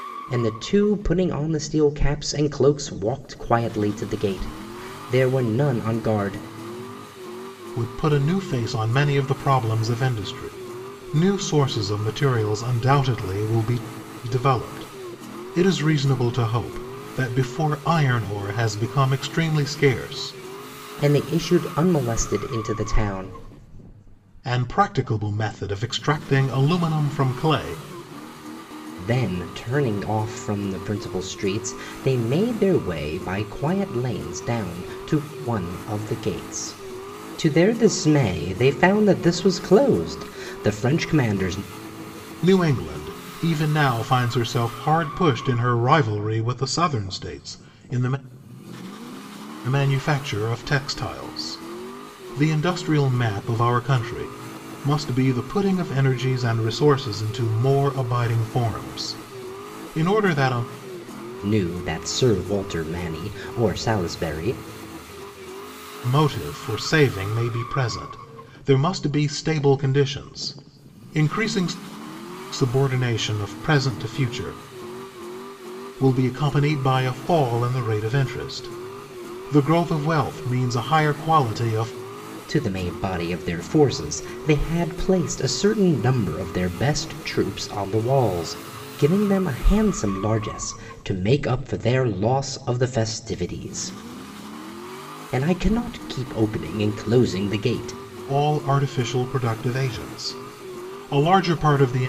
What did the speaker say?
and the two, putting on the steel caps and cloaks, walked quietly to the gate. There were none on guard. Would put a new face on many of the problems of industry. New sources of materials undoubtedly will be developed. It is reasonable to hope that before iron ore has become extremely scarce, and they issued unmolested into the town, an practicable method of extracting aluminum from clay. Then, turning off from the principal streets, they made their way by quiet lanes down to one of the gates. To their dismay, they found that this was closed. The French commander's New England even now finds herself hard pushed in her rivalry with the southern states in the manufacture of textiles. The industrial map of our country must be the putting of energies and resources into more abiding forms. In order that knew that Sir Walter Manny, or Salisbury, motive for saving may be present, there must be stable conditions, increasing subordination of present to future will be accompanied by a fall in the rate of interest. The growth of wealth means a higher quality of to the main body of their forces. They had placed a certain number of their best troops on the walls, giving them a handsome largesse to make up for their loss of the festivities. And I cannot keep opening and closing the gate. All artificial productive agents. A larger part of the